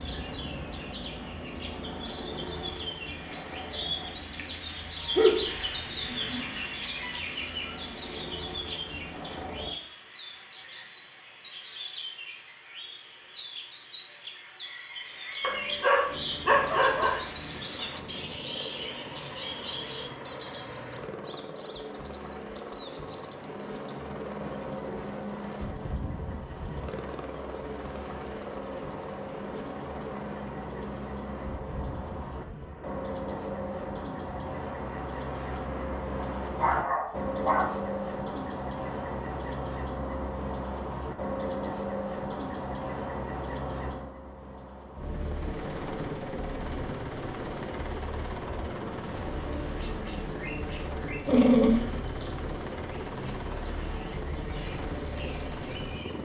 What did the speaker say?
(no speech)